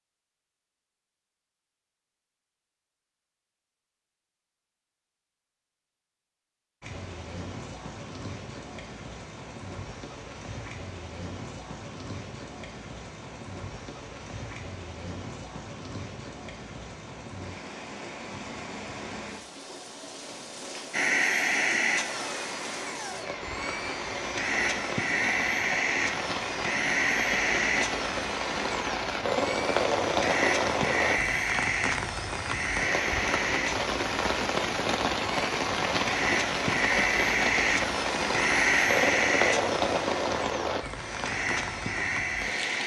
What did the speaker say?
(no speech)